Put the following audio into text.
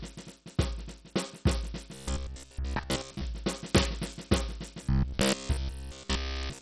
(no speech)